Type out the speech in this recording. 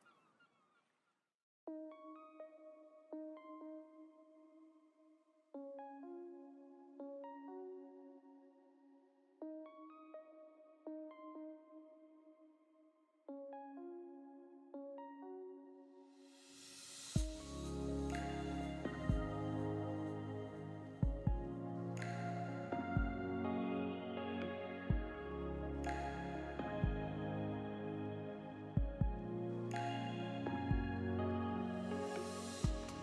(no speech)